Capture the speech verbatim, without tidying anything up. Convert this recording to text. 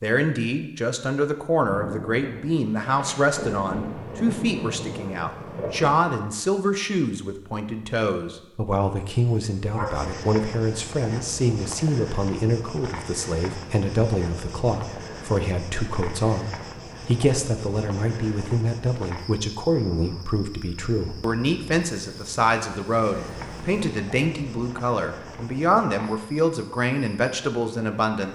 There indeed, just under the corner of the great beam the house rested on, two feet were sticking out, shod in silver shoes with pointed toes. While the king was in doubt about it, one of Herod's friends, seeing the seam upon the inner coat of the slave and a doubling of the cloth, for he had two coats on, he guessed that the letter might be within that doubling, which accordingly proved to be true. There were neat fences at the sides of the road, painted a dainty blue color, and beyond them were fields of grain and vegetables in abundance.